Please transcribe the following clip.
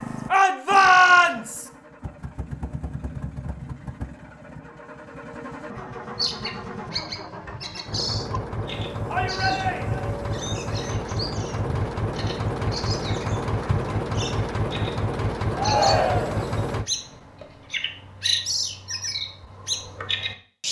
Advance! Are you ready?